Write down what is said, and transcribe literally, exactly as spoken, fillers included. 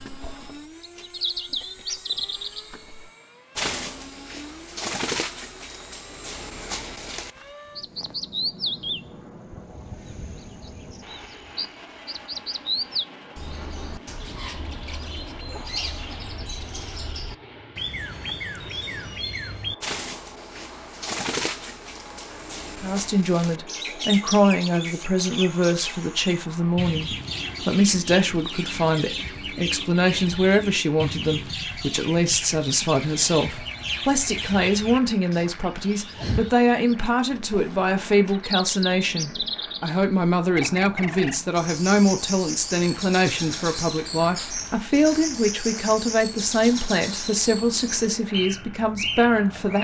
Past enjoyment, and crying over the present reverse for the chief of the morning, but Missus Dashwood could find explanations wherever she wanted them, which at least satisfied herself. Plastic clay is wanting in these properties, but they are imparted to it by a feeble calcination. I hope my mother is now convinced that I have no more talents than inclinations for a public life. A field in which we cultivate the same plant for several successive years becomes barren for that